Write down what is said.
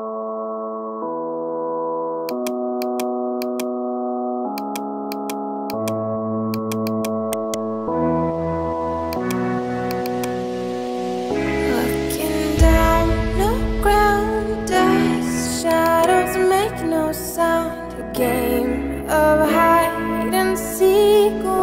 Game of hide and seek.